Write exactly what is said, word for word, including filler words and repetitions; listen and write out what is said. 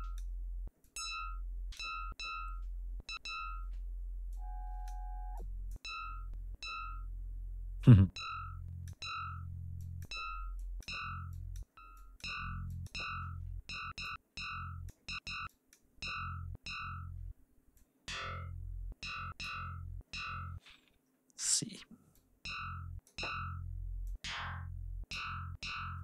See.